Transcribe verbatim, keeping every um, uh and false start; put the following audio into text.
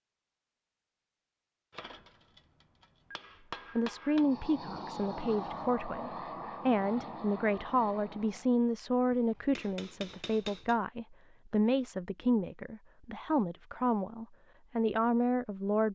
and the screaming peacocks in the paved courtway, and in the great hall are to be seen the sword and accoutrements of the fabled Guy, the mace of the Kingmaker, the helmet of Cromwell, and the armour of Lord